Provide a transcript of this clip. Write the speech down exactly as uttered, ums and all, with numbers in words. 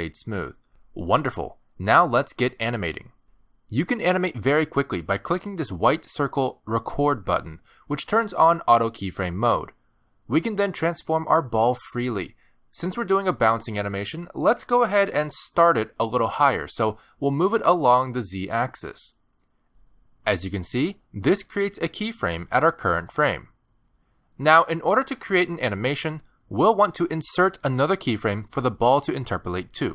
smooth. Wonderful. Now let's get animating. You can animate very quickly by clicking this white circle record button, which turns on auto keyframe mode. We can then transform our ball freely. Since we're doing a bouncing animation, let's go ahead and start it a little higher, so we'll move it along the Z-axis. As you can see, this creates a keyframe at our current frame. Now, in order to create an animation, we'll want to insert another keyframe for the ball to interpolate to.